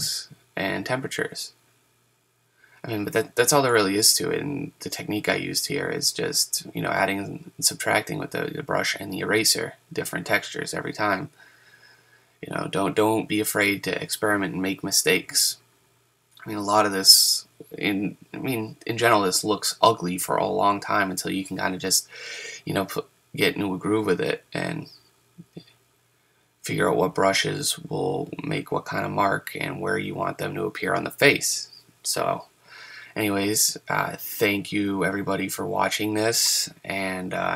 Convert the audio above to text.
and temperatures. I mean, but that's all there really is to it, and the technique I used here is just, you know, adding and subtracting with the brush and the eraser, different textures every time. You know, don't be afraid to experiment and make mistakes. I mean, a lot of this, in general, this looks ugly for a long time until you can kind of just, you know, get into a groove with it and figure out what brushes will make what kind of mark and where you want them to appear on the face. So anyways, thank you everybody for watching this, and